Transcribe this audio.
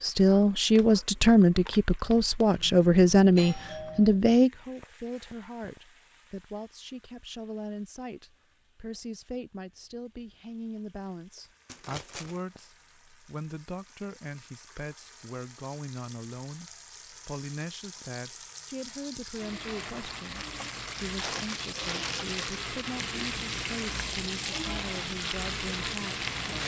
Still, she was determined to keep a close watch over his enemy, and a vague hope filled her heart that whilst she kept Chauvelin in sight, Percy's fate might still be hanging in the balance. Afterwards, when the doctor and his pets were going on alone, Polynesia said she had heard the peremptory questions. She was anxious to see, but could not leave his face beneath the shadow of his broad-brimmed hat.